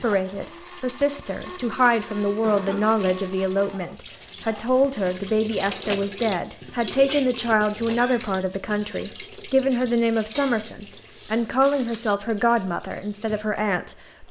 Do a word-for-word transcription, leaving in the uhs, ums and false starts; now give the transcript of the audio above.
separated, her sister, to hide from the world the knowledge of the elopement, had told her the baby Esther was dead, had taken the child to another part of the country, given her the name of Summerson, and calling herself her godmother instead of her aunt,